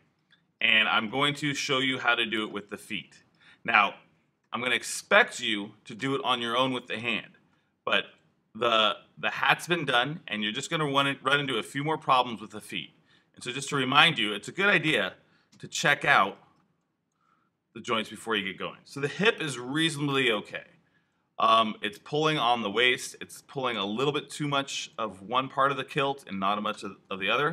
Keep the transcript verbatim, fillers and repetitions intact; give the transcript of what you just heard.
and I'm going to show you how to do it with the feet. Now, I'm going to expect you to do it on your own with the hand, but the, the hat's been done, and you're just going to run, run into a few more problems with the feet. And so just to remind you, it's a good idea to check out the joints before you get going. So the hip is reasonably okay. Um, it's pulling on the waist, it's pulling a little bit too much of one part of the kilt and not much of, of the other.